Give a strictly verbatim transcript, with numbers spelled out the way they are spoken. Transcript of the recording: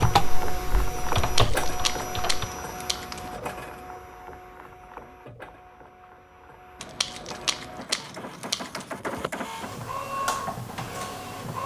(no speech)